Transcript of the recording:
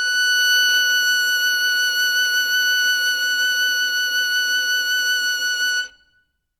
(no speech)